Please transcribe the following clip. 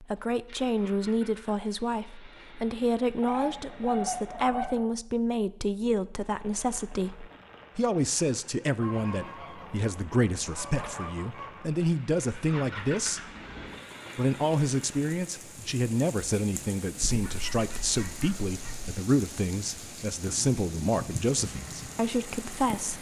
A great change was needed for his wife, and he had acknowledged at once that everything must be made to yield to that necessity. He always says to everyone that he has the greatest respect for you, and then he does a thing like this? But in all his experience, she had never said anything that seemed to strike so deeply at the root of things as this simple remark of Josephine's. I should confess